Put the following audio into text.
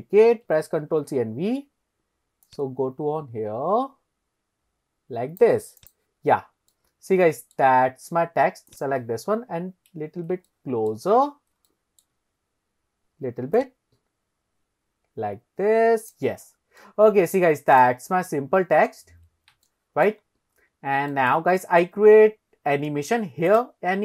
duplicate, press Ctrl C and V. So go to on here like this. Yeah. See guys, that's my text. Select this one and little bit closer. Little bit like this. Yes. Okay, see guys, that's my simple text, right? And now guys, I create animation here.